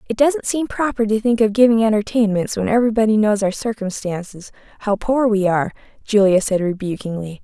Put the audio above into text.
It doesn't seem proper to think of giving entertainments when everybody knows our circumstances, how poor we are, Julia said rebukingly.